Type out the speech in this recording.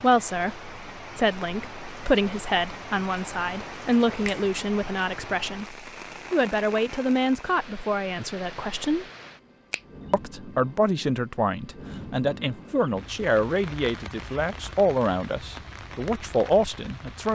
"Well, sir," said Link, putting his head on one side and looking at Lucian with an odd expression, "you had better wait till the man's caught before I answer that question." Our bodies intertwined, and that infernal chair radiated its legs all around us. The watchful Austin had thrown